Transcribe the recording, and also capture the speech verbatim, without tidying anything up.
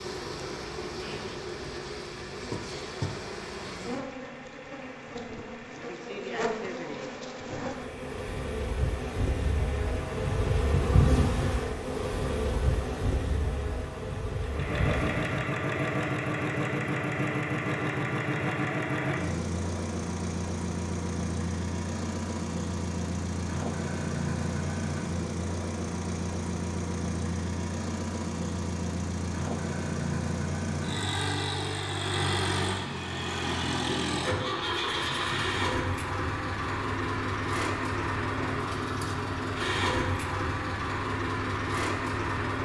(no speech)